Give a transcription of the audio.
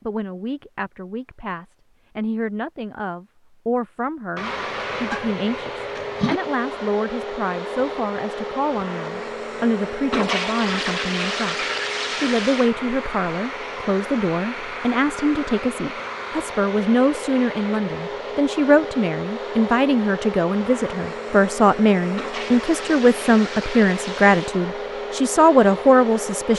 But when a week after week passed, and he heard nothing of or from her, he became anxious, and at last lowered his pride so far as to call on Mary, under the pretense of buying something in the shop. She led the way to her parlor, closed the door, and asked him to take a seat. Hesper was no sooner in London than she wrote to Mary, inviting her to go and visit her. First sought Mary, and kissed her with some appearance of gratitude. She saw what a horrible suspicion